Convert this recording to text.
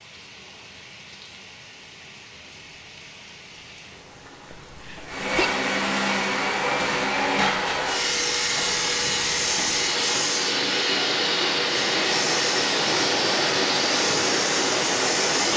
(no speech)